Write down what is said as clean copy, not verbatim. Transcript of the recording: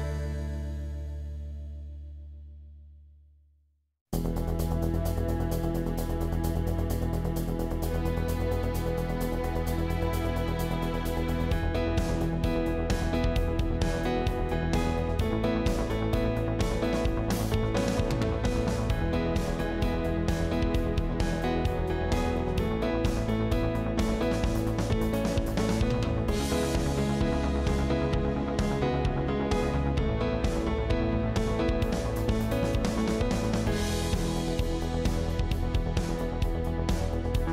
(no speech)